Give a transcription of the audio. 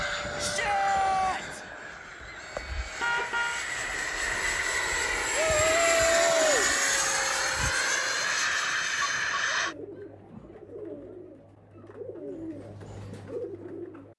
(no speech)